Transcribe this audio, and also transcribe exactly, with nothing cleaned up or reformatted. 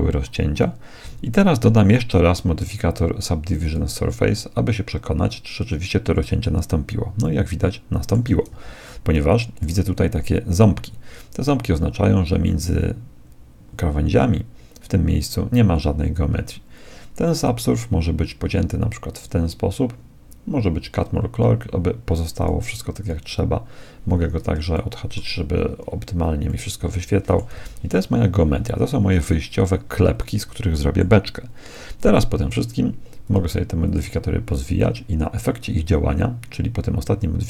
rozcięcia. I teraz dodam jeszcze raz modyfikator Subdivision Surface, aby się przekonać, czy rzeczywiście to rozcięcie nastąpiło. No i jak widać, nastąpiło, ponieważ widzę tutaj takie ząbki. Te ząbki oznaczają, że między krawędziami w tym miejscu nie ma żadnej geometrii. Ten subsurf może być pocięty na przykład w ten sposób. Może być cut more clerk, aby pozostało wszystko tak jak trzeba. Mogę go także odhaczyć, żeby optymalnie mi wszystko wyświetlał. I to jest moja geometria. To są moje wyjściowe klepki, z których zrobię beczkę. Teraz po tym wszystkim mogę sobie te modyfikatory pozwijać i na efekcie ich działania, czyli po tym ostatnim modyfikatorze,